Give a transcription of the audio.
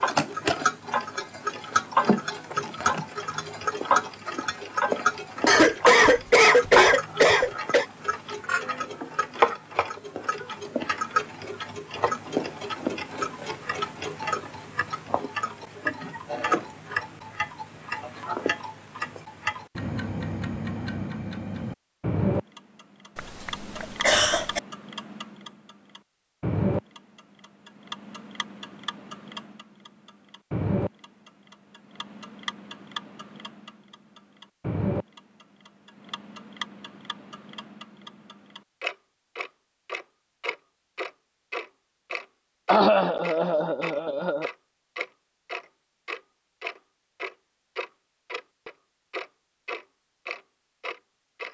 (no speech)